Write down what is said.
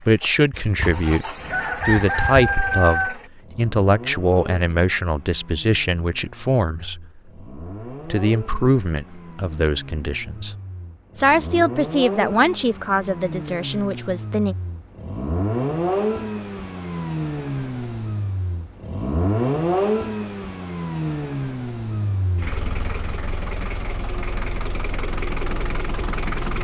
but it should contribute through the type of intellectual and emotional disposition which it forms to the improvement of those conditions. Sarsfield perceived that one chief cause of the desertion, which was thinning